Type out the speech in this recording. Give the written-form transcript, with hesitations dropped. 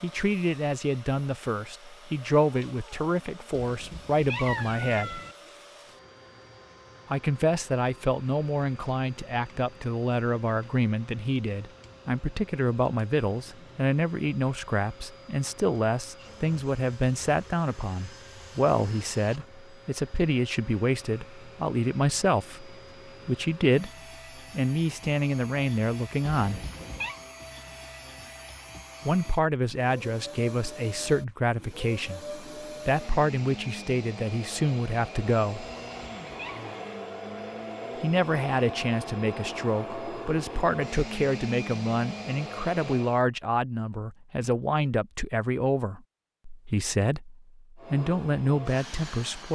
He treated it as he had done the first. He drove it with terrific force right above my head. I confess that I felt no more inclined to act up to the letter of our agreement than he did. I'm particular about my victuals, and I never eat no scraps, and still less things what have been sat down upon. Well, he said, it's a pity it should be wasted. I'll eat it myself. Which he did, and me standing in the rain there looking on. One part of his address gave us a certain gratification. That part in which he stated that he soon would have to go. He never had a chance to make a stroke, but his partner took care to make him run an incredibly large odd number as a wind-up to every over. He said, and don't let no bad temper spoil